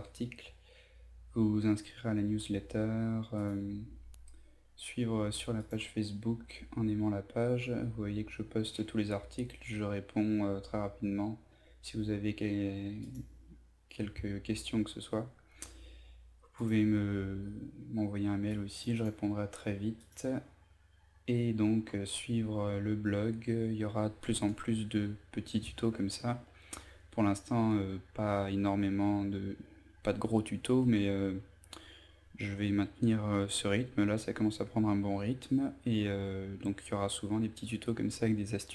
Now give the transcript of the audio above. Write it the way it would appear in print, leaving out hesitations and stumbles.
articles, vous inscrire à la newsletter, suivre sur la page Facebook en aimant la page. Vous voyez que je poste tous les articles, je réponds très rapidement si vous avez quelques questions que ce soit. Vous pouvez m'envoyer un mail aussi, je répondrai très vite. Et donc suivre le blog, il y aura de plus en plus de petits tutos comme ça. Pour l'instant pas énormément pas de gros tutos, mais je vais maintenir ce rythme. Là ça commence à prendre un bon rythme, et donc il y aura souvent des petits tutos comme ça avec des astuces.